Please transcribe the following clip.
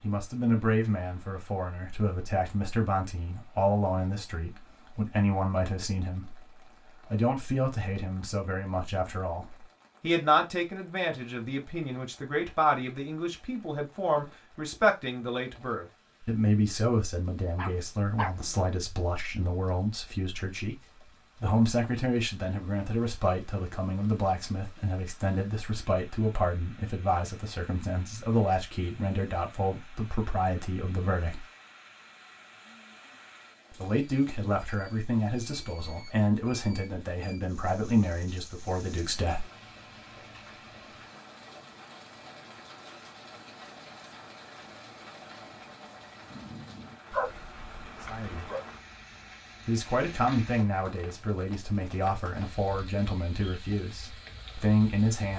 He must have been a brave man for a foreigner to have attacked Mr. Bonteen all alone in the street, when anyone might have seen him. I don't feel to hate him so very much after all. He had not taken advantage of the opinion which the great body of the English people had formed respecting the late bird. It may be so, said Madame Goesler, while the slightest blush in the world suffused her cheek. The Home Secretary should then have granted a respite till the coming of the blacksmith, and have extended this respite to a pardon, if advised that the circumstances of the latchkey render doubtful the propriety of the verdict. The late Duke had left her everything at his disposal, and it was hinted that they had been privately married just before the Duke's death. It is quite a common thing nowadays for ladies to make the offer and for gentlemen to refuse. Thing in his hand,